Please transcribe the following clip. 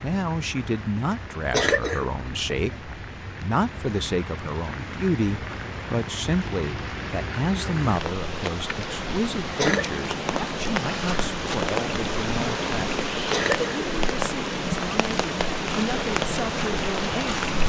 Now she did not dress for her own sake, not for the sake of her own beauty, but simply that as the mother of those exquisite creatures she might not spoil the general effect. "It will deceive Cousin Maggie, and nothing except your own age.